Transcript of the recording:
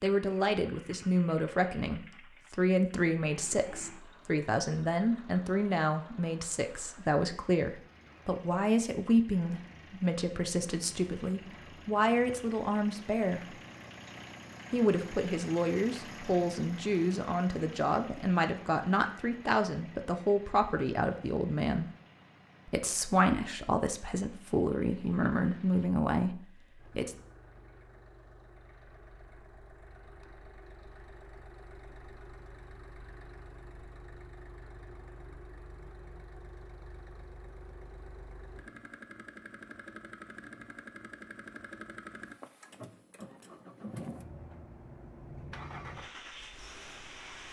They were delighted with this new mode of reckoning. 3 and 3 made 6. 3,000 then, and 3 now made 6. That was clear. But why is it weeping? Mitya persisted stupidly. Why are its little arms bare? He would have put his lawyers, Poles, and Jews onto the job, and might have got not 3,000, but the whole property out of the old man. It's swinish, all this peasant foolery, he murmured, moving away.